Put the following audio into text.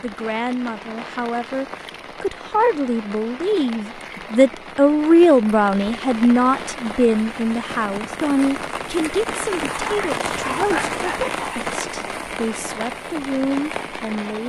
The grandmother, however, could hardly believe that a real brownie had not been in the house. "Johnny can get some potatoes to roast for breakfast." They swept the room and laid